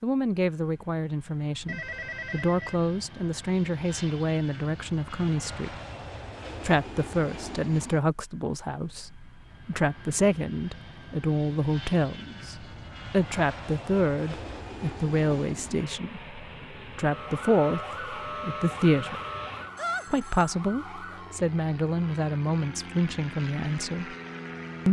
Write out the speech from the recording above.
The woman gave the required information. The door closed, and the stranger hastened away in the direction of Coney Street. Trap the first at Mr. Huxtable's house. Trap the second at all the hotels. Trap the third at the railway station. Trap the fourth at the theater. Quite possible, said Magdalen without a moment's flinching from the answer.